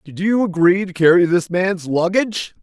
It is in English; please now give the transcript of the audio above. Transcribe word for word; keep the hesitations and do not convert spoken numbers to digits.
Do you agree to carry this man's luggage?